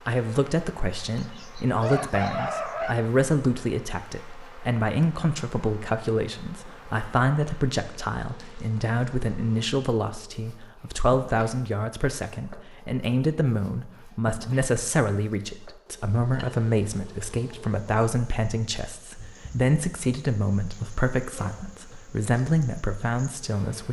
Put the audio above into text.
I have looked at the question in all its bearings. I have resolutely attacked it, and by incontrovertible calculations, I find that a projectile endowed with an initial velocity of 12,000 yards per second and aimed at the moon must necessarily reach it. A murmur of amazement escaped from 1,000 panting chests. Then succeeded a moment of perfect silence, resembling that profound stillness which